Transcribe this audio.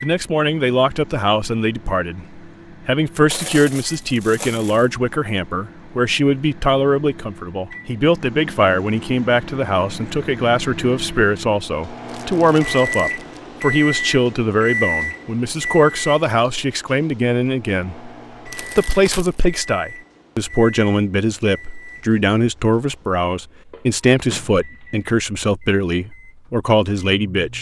The next morning, they locked up the house and they departed, having first secured Mrs. Tebrick in a large wicker hamper, where she would be tolerably comfortable. He built a big fire when he came back to the house and took a glass or two of spirits also, to warm himself up, for he was chilled to the very bone. When Mrs. Cork saw the house, she exclaimed again and again, "The place was a pigsty!" This poor gentleman bit his lip, drew down his torvous brows, and stamped his foot, and cursed himself bitterly, or called his lady bitch.